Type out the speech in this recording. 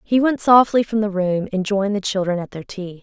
He went softly from the room and joined the children at their tea.